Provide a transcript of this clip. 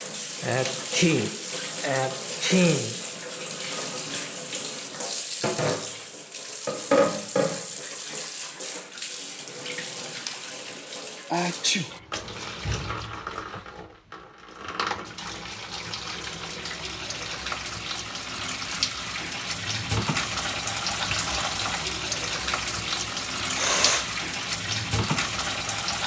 Aching, aching. Achoo.